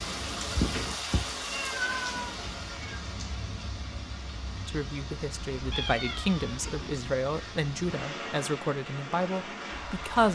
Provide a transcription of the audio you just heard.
To review the history of the divided kingdoms of Israel and Judah as recorded in the Bible, because